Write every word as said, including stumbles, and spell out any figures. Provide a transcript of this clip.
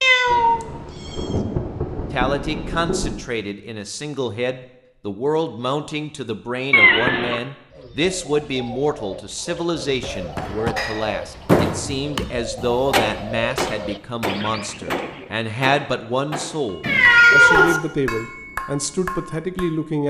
Vitality concentrated in a single head, the world mounting to the brain of one man, this would be mortal to civilization were it to last. It seemed as though that mass had become a monster and had but one soul. She left the table and stood pathetically looking